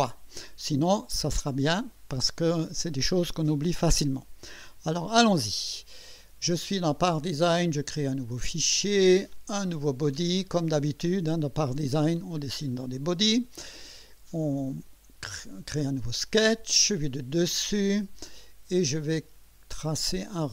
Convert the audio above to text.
Sinon, ça sera bien parce que c'est des choses qu'on oublie facilement. Alors, allons-y. Je suis dans Power Design, je crée un nouveau fichier, un nouveau body. Comme d'habitude, dans Power Design, on dessine dans des bodies. On crée un nouveau sketch, je vais de dessus et je vais tracer un